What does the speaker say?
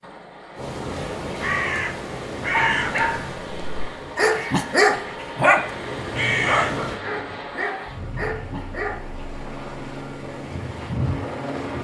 (no speech)